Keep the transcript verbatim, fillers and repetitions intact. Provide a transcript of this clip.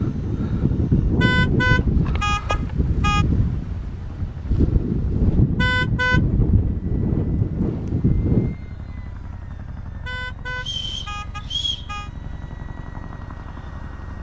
(no speech)